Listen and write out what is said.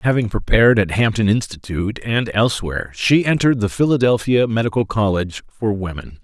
Having prepared at Hampton Institute and elsewhere, she entered the Philadelphia Medical College for Women.